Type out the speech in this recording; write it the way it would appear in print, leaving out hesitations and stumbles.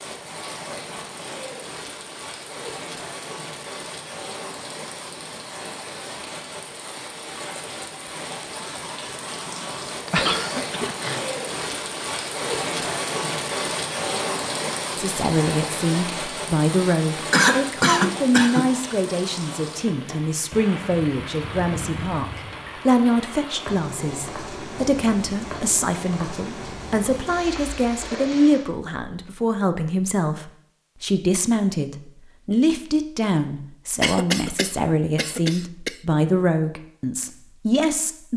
Cereality by the road. They come from nice gradations of tint in the spring foliage of Gramercy Park. Lanyard fetched glasses, a decanter, a siphon bottle, and supplied his guest with a liberal hand before helping himself. She dismounted, lifted down, so unnecessarily it seemed, by the rogue. Yes,